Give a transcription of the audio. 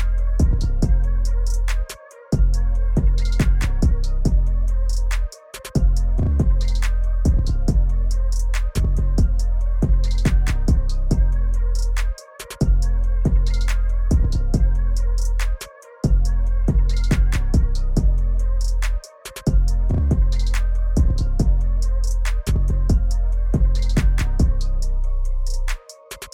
(no speech)